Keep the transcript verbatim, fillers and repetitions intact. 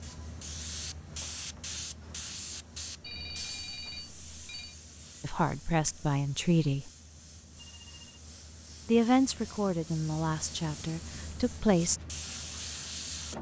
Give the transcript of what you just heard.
if hard-pressed by entreaty. The events recorded in the last chapter took place